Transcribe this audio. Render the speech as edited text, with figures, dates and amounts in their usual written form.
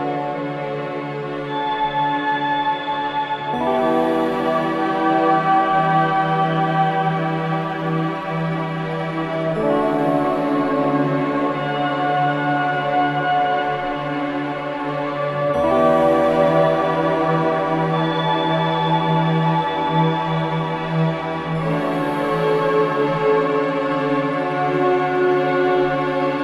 (no speech)